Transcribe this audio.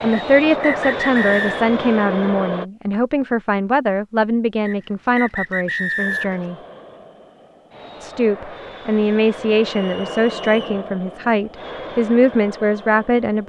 On the 30th of September, the sun came out in the morning, and hoping for fine weather, Levin began making final preparations for his journey. Stoop, and the emaciation that was so striking from his height, his movements were as rapid and